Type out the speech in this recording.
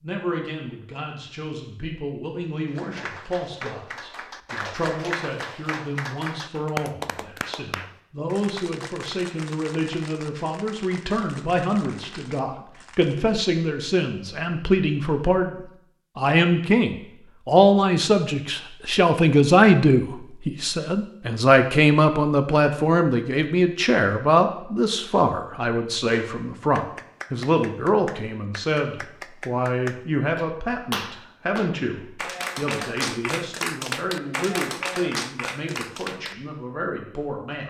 Never again would God's chosen people willingly worship false gods. The troubles had cured them once for all of that sin. Those who had forsaken the religion of their fathers returned by hundreds to God, confessing their sins and pleading for pardon. I am king. All my subjects shall think as I do, he said. As I came up on the platform, they gave me a chair about this far, I would say, from the front. His little girl came and said, "Why, you have a patent, haven't you?" The other day, the history of a very little thing that made the fortune of a very poor man.